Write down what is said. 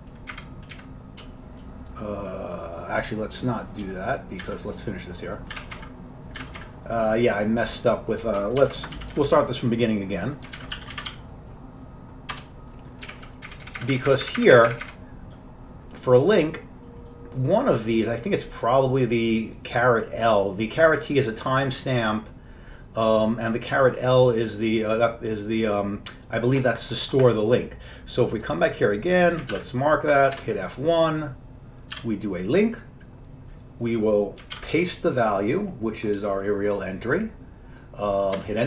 Actually, let's not do that, because let's finish this here. Yeah, I messed up with, we'll start this from the beginning again. Because here, for a link, one of these, I think it's probably the ℓL. The ℓT is a timestamp, and the ℓL is the, I believe that's to store the link. So if we come back here again, let's mark that, hit F1, we do a link, we will paste the value, which is our aerial entry, hit enter.